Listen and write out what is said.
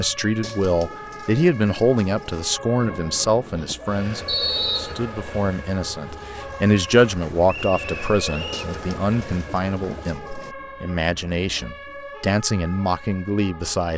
mistreated Will, that he had been holding up to the scorn of himself and his friends, stood before him innocent, and his judgment walked off to prison with the unconfinable imp, Imagination, dancing in mocking glee beside